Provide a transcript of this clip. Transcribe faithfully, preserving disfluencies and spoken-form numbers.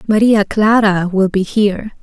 Maria Clara will be here.